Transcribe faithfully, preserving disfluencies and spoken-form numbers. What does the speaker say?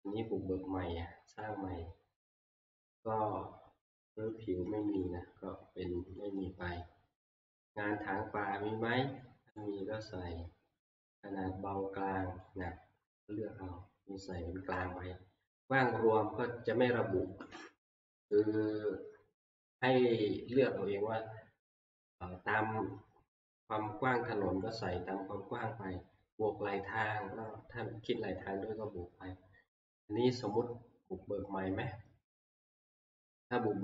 อันนี้บุกเบิกใหม่สร้างใหม่ก็พื้นผิวไม่มีนะก็เป็นไม่มีไปงานถางป่ามีไหมถ้ามีก็ใส่ขนาดเบากลางหนักเลือกเอามีใส่เป็นกลางไปว่างรวมก็จะไม่ระบุคือให้เลือกเอาเองว่าตามความกว้างถนนก็ใส่ตามความกว้างไปบวกไหลทางก็ถ้าคิดไหลทางด้วยก็บวกไปอันนี้สมมุติบุกเบิกใหม่ไหมถ้าบุก